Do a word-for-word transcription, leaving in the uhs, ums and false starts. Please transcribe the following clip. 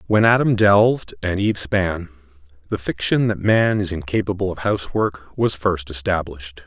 When Adam delved and Eve span, the fiction that man is incapable of housework was first established.